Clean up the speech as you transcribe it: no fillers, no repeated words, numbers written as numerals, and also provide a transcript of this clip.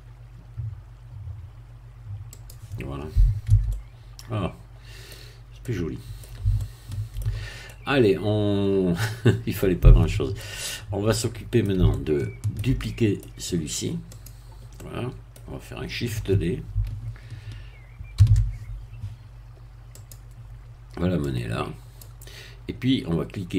Voilà. Ah, c'est plus joli. Allez, il fallait pas grand chose. On va s'occuper maintenant de dupliquer celui-ci. Voilà, on va faire un Shift D. Voilà, mener là. Et puis on va cliquer